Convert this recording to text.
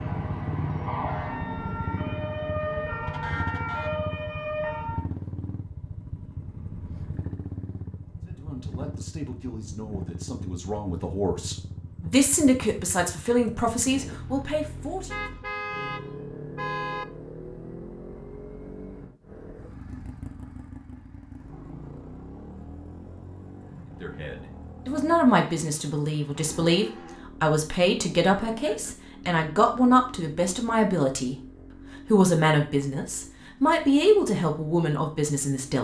To let the stable gillies know that something was wrong with the horse. This syndicate, besides fulfilling prophecies, will pay 40. Their head. It was none of my business to believe or disbelieve. I was paid to get up her case, and I got one up to the best of my ability. Who was a man of business, might be able to help a woman of business in this delicate